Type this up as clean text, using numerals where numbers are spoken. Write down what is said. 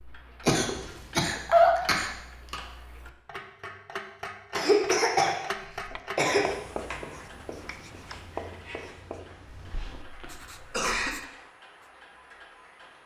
(no speech)